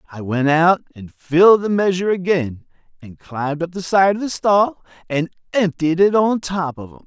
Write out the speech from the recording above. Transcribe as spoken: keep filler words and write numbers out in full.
I went out and filled the measure again and climbed up the side of the stall and emptied it on top of him.